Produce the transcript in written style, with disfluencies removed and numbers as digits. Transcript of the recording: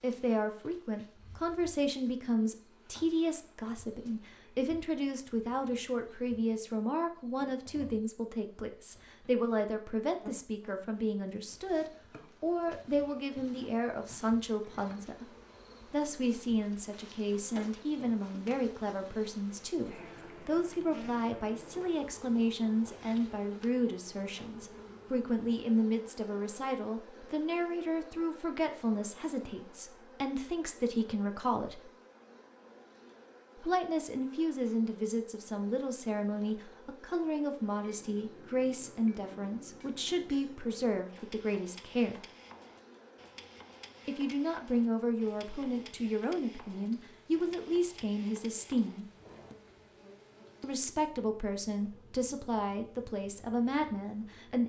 If they are frequent, conversation becomes tedious gossiping. If introduced without a short previous remark, one of two things will take place. They will either prevent the speaker from being understood, or they will give him the air of Sancho Panza. Thus we see in such a case, and even among very clever persons too, those who reply by silly exclamations and by rude assertions. Frequently in the midst of a recital, the narrator through forgetfulness hesitates, and thinks that he can recall it. Politeness infuses into visits of some little ceremony a coloring of modesty, grace, and deference, which should be preserved with the greatest care. If you do not bring over your opponent to your own opinion, you will at least gain his esteem. A respectable person to supply the place of a madman, an